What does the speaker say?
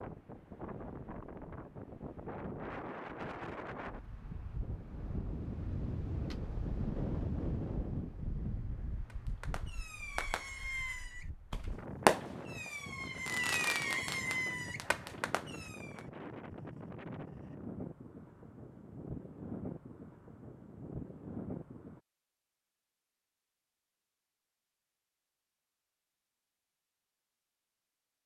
(no speech)